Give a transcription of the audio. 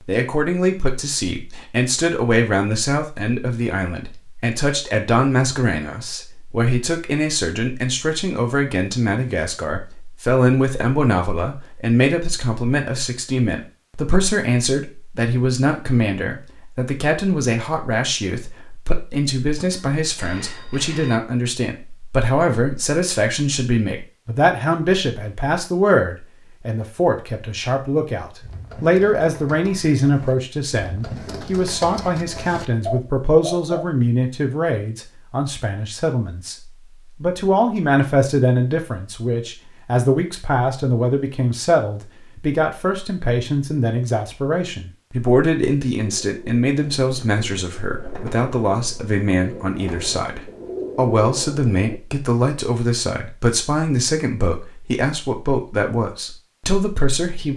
They accordingly put to sea, and stood away round the south end of the island, and touched at Don Mascarenas, where he took in a surgeon, and stretching over again to Madagascar, fell in with Ambonavoula, and made up his complement of 60 men. The purser answered that he was not commander, that the captain was a hot rash youth, put into business by his friends, which he did not understand. But however, satisfaction should be made. But that Hound Bishop had passed the word, and the fort kept a sharp lookout. Later, as the rainy season approached its end, he was sought by his captains with proposals of remunerative raids on Spanish settlements. But to all he manifested an indifference which, as the weeks passed and the weather became settled, begot first impatience and then exasperation. They boarded in the instant, and made themselves masters of her, without the loss of a man on either side. "Oh well," said the mate, "get the lights over the side." But spying the second boat, he asked what boat that was. He told the purser he